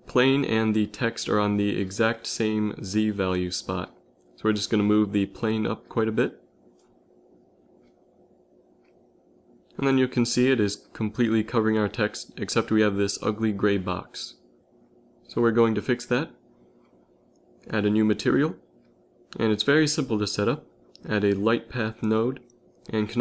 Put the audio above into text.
plane and the text are on the exact same Z value spot. So we're just going to move the plane up quite a bit. And then you can see it is completely covering our text, except we have this ugly gray box. So we're going to fix that. Add a new material. And it's very simple to set up. Add a light path node and connect